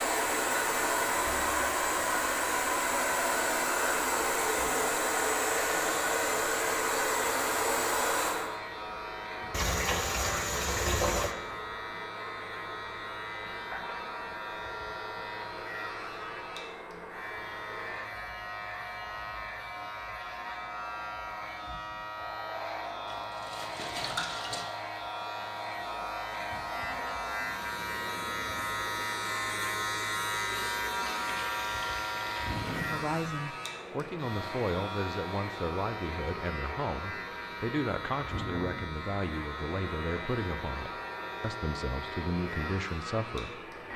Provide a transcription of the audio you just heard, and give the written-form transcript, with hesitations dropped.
Working on the soil that is at once their livelihood and their home, they do not consciously reckon the value of the labor they are putting upon it, adjust themselves to the new condition, suffer,